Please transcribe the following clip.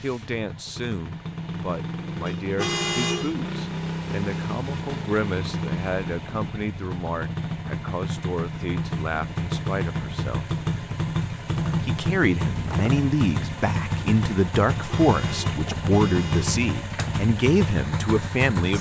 He'll dance soon, but, my dear, his boots!" And the comical grimace that had accompanied the remark had caused Dorothy to laugh in spite of herself. He carried him many leagues back into the dark forest which bordered the sea, and gave him to a family of